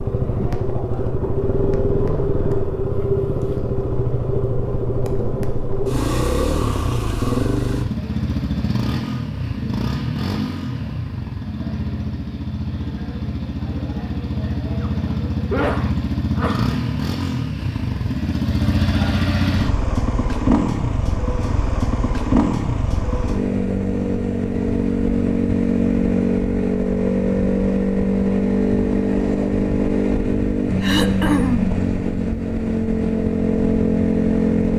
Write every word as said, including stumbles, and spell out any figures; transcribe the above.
(no speech)